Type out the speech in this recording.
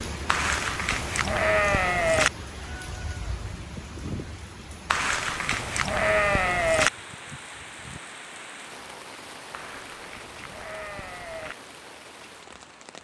(no speech)